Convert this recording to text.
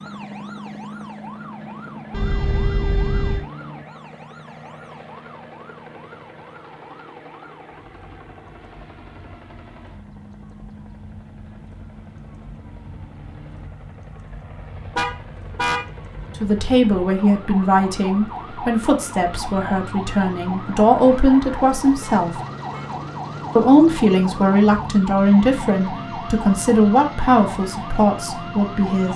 To the table where he had been writing, when footsteps were heard returning. The door opened, it was himself. Her own feelings were reluctant or indifferent to consider what powerful supports would be his.